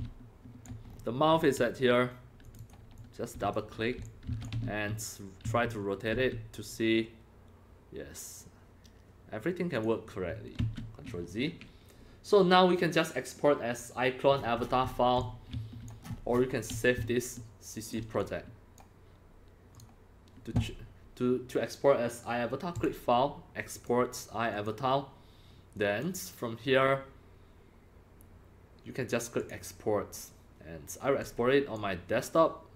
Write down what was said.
The mouth is at here. Just double click and try to rotate it to see. Yes, everything can work correctly. Ctrl Z. So now we can just export as iClone avatar file, or you can save this CC project. To export as iAvatar, click File, Export iAvatar. Then from here, you can just click Export, and I will export it on my desktop.